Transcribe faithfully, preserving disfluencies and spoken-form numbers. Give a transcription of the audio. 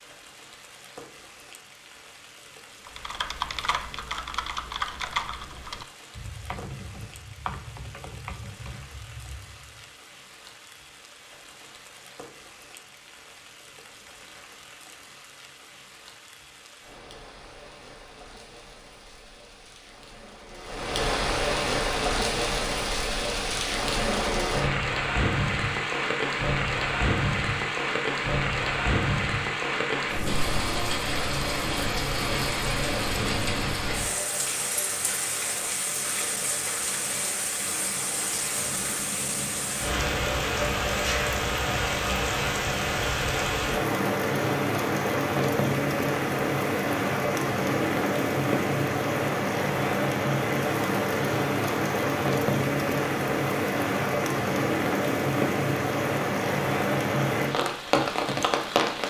(no speech)